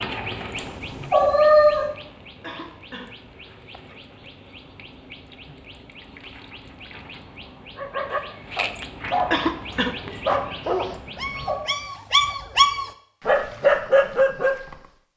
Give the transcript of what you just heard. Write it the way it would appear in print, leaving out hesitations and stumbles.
(no speech)